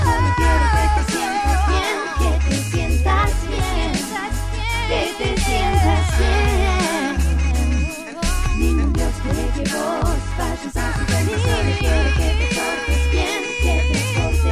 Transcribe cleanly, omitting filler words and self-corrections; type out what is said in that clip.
(no speech)